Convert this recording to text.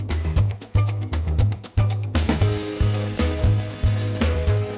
(no speech)